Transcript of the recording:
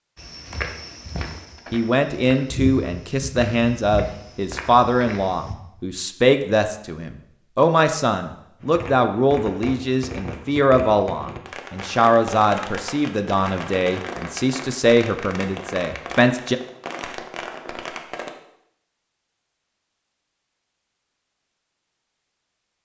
He went in too, and kissed the hands of his father-in-law, who spake thus to him: "O my son, look, thou rule the lieges in the fear of Allah." And Shahrazad perceived the dawn of day, and ceased to say her permitted say.